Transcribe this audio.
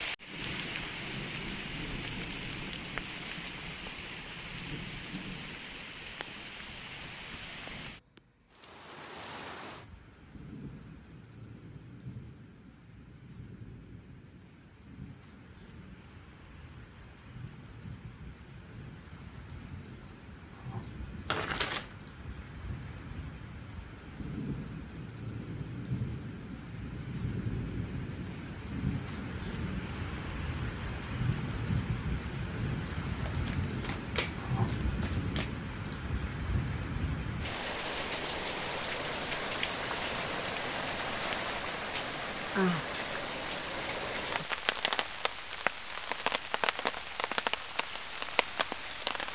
Ah,